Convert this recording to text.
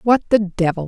What the devil?